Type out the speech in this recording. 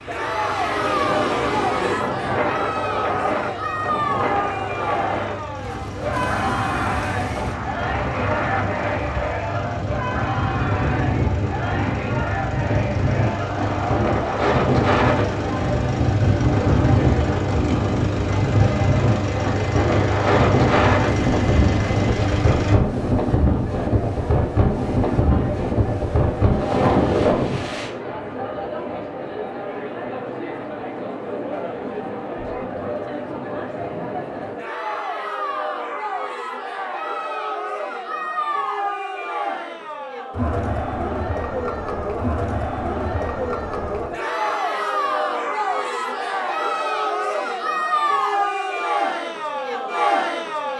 (no speech)